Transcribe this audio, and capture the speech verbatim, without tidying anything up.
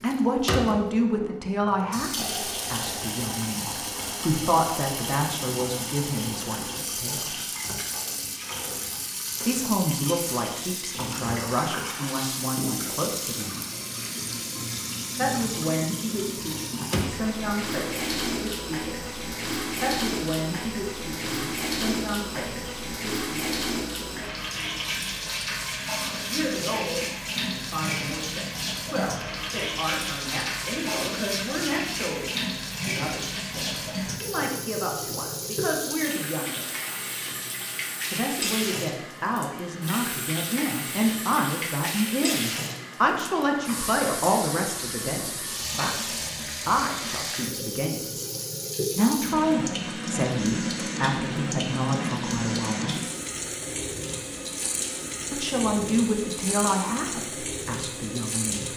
"And what shall I do with the tail I have?" asked the young man, who thought that the bachelor was to give him his wife's tail. These homes looked like heaps of dry rushes unless one went close to them. That was when he was teaching some young crickets to speak. That was when he was teaching some young crickets to speak. Years old, fine nation. Well, they aren't our next anymore because we're next old. The others said, "You might give up to us because we're the youngest. The best way to get out is not to get in, and I've gotten in. I shall let you play all the rest of the day, but I shall keep the games." "Now try it," said he, after he had gnawed for quite a while. "What shall I do with the tail I have?" asked the young man,